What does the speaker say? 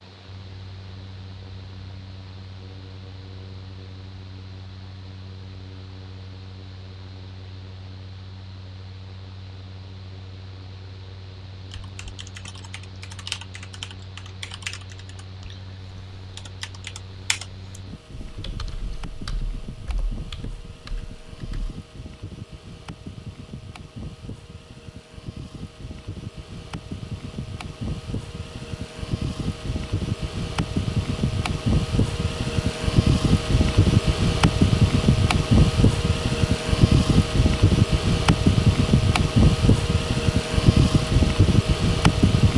(no speech)